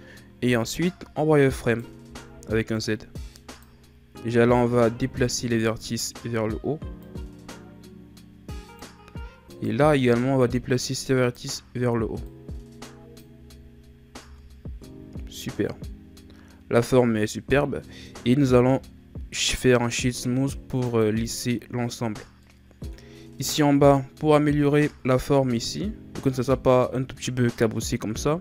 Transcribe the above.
et ensuite en wireframe avec un Z. Déjà là on va déplacer les vertices vers le haut. Et là également on va déplacer ces vertices vers le haut. Super. La forme est superbe. Et nous allons faire un Shade Smooth pour lisser l'ensemble. Ici en bas, pour améliorer la forme ici, pour que ça ne soit pas un tout petit peu cabossé comme ça,